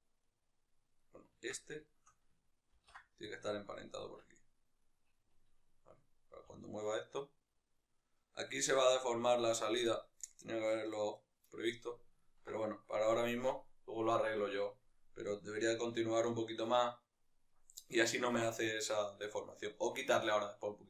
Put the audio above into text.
Bueno, este tiene que estar emparentado por aquí. Vale. Pero cuando mueva esto, aquí se va a deformar la salida. Tenía que haberlo previsto. Pero bueno, para ahora mismo, luego lo arreglo yo. Pero debería continuar un poquito más. Y así no me hace esa deformación. O quitarle ahora después un poquito.